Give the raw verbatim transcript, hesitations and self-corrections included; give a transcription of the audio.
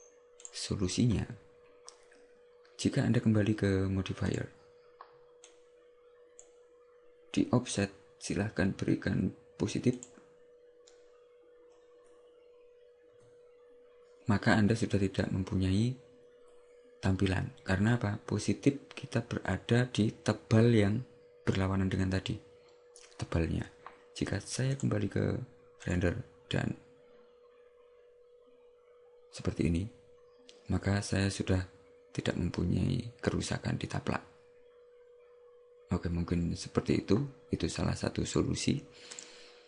Solusinya, jika Anda kembali ke modifier, di offset silahkan berikan positif, maka Anda sudah tidak mempunyai tampilan. Karena apa? Positif kita berada di tebal yang berlawanan dengan tadi, tebalnya. Jika saya kembali ke render dan seperti ini, maka saya sudah tidak mempunyai kerusakan di taplak. Oke, mungkin seperti itu. Itu salah satu solusi